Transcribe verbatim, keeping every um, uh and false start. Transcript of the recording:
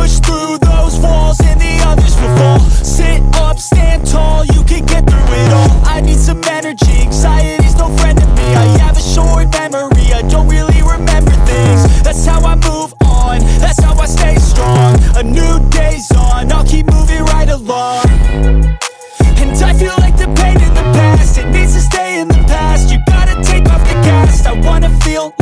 push through those walls and the others will fall. Sit up, stand tall, you can get through it all. I need some energy, anxiety's no friend to me. I have a short memory, I don't really remember things. That's how I move on, that's how I stay strong. A new day's on, I'll keep moving right along. And I feel like the pain in the past, it needs to stay in the past. You gotta take off the cast, I wanna feel